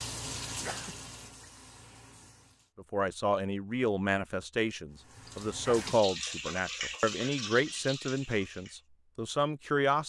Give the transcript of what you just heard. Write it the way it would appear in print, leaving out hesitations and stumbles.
before I saw any real manifestations of the so-called supernatural. Of any great sense of impatience, though some curiosity